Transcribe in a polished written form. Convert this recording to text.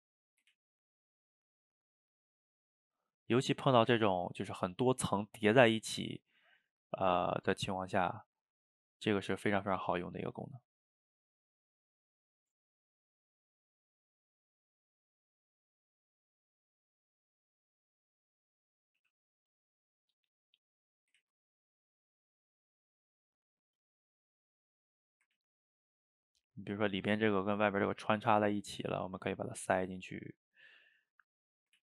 尤其碰到这种就是很多层叠在一起的情况下，这个是非常非常好用的一个功能。比如说里边这个跟外边这个穿插在一起了，我们可以把它塞进去。